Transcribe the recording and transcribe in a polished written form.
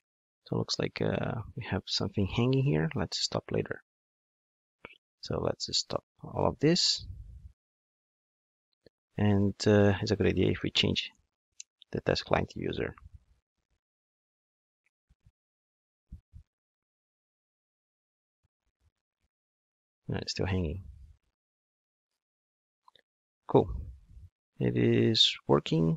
So it looks like we have something hanging here. Let's stop later. So let's stop all of this. And it's a good idea if we change the test client user. No, it's still hanging. Cool. It is working.